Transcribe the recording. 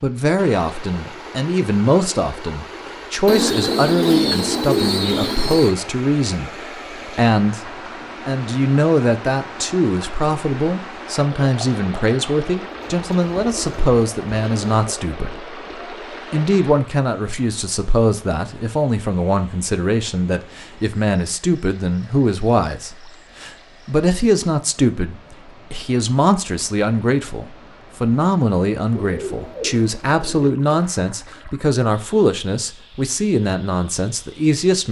But very often, and even most often, choice is utterly and stubbornly opposed to reason. And you know that too is profitable, sometimes even praiseworthy? Gentlemen, let us suppose that man is not stupid. Indeed, one cannot refuse to suppose that, if only from the one consideration that if man is stupid, then who is wise? But if he is not stupid, he is monstrously ungrateful, phenomenally ungrateful. Choose absolute nonsense because in our foolishness we see in that nonsense the easiest